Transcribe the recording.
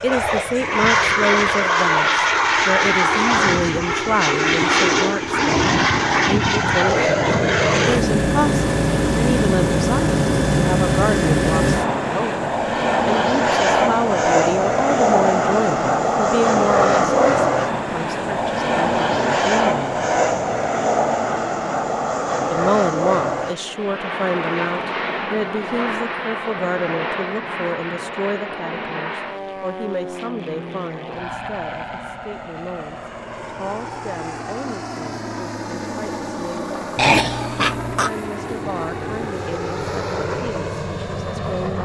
It is the St. Mark's Rose of Venice, where it is usually enshrined in St. Mark's Day, April 25th. There's a castle, and even a design to have a garden of blossom over, and Eeps's flower beauty are all the more enjoyable for being more or less basic once purchased by the The mullein moth is sure to find them out, and it behooves the careful gardener to look for and destroy the caterpillars, or he may someday find, instead of his stately mulleins, tall stems only planted in quite the same way. And Mr. Barr kindly gave me several species has grown